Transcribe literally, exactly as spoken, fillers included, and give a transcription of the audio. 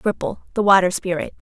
Ripple, the water spirit.